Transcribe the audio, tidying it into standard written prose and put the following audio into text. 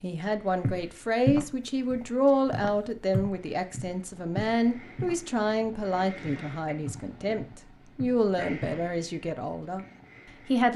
He had one great phrase which he would drawl out at them with the accents of a man who is trying politely to hide his contempt. "You'll learn better as you get older." He had